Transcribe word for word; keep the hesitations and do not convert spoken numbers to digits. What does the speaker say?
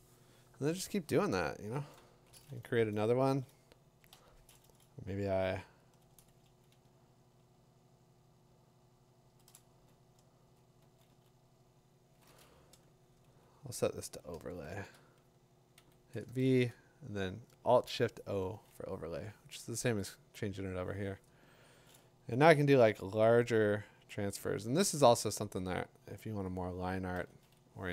And then just keep doing that, you know? And create another one. Maybe I... I'll set this to overlay. Hit V, and then Alt-Shift-O for overlay, which is the same as changing it over here. And now I can do like larger transfers. And this is also something that if you want a more line art